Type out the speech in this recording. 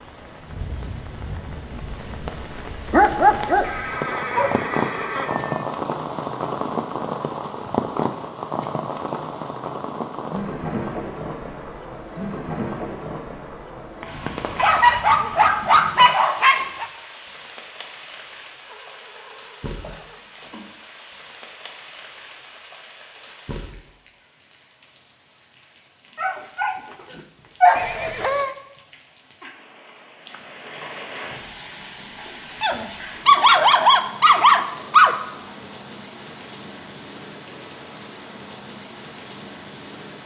(no speech)